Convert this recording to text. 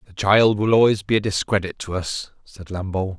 "The child will always be a discredit to us," said Lambole.